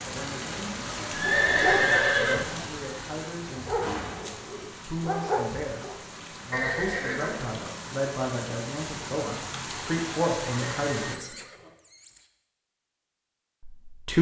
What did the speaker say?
Tools and bears, while a host of reptiles, led by the gigantic boa, creep forth from the hiding place.